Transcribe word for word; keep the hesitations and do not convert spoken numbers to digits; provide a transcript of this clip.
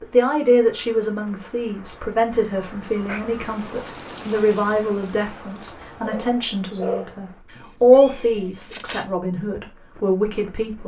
But the idea that she was among thieves prevented her from feeling any comfort in the revival of deference and attention toward her. All thieves, except Robin Hood, were wicked people.